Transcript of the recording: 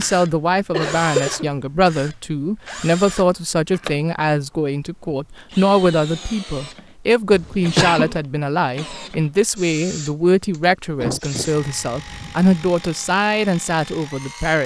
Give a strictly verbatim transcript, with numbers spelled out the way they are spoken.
So the wife of a baronet's younger brother, too, never thought of such a thing as going to court, nor would other people. If good Queen Charlotte had been alive, in this way the worthy rectoress consoled herself, and her daughter sighed and sat over the parrot.